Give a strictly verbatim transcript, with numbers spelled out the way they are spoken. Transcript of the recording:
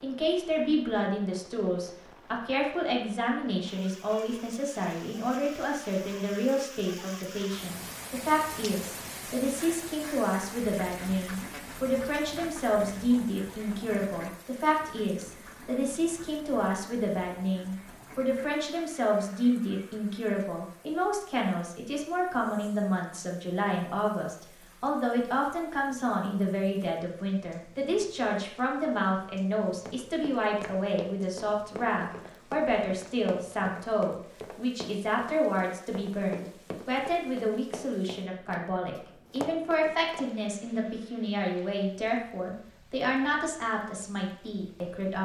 In case there be blood in the stools, a careful examination is always necessary in order to ascertain the real state of the patient. The fact is, the disease came to us with a bad name, for the French themselves deemed it incurable. The fact is, the disease came to us with a bad name, for the French themselves deemed it incurable. In most kennels, it is more common in the months of July and August, although it often comes on in the very dead of winter. The discharge from the mouth and nose is to be wiped away with a soft rag, or better still, Samptol, which is afterwards to be burned, wetted with a weak solution of carbolic. Even for effectiveness in the pecuniary way, therefore, they are not as apt as might be.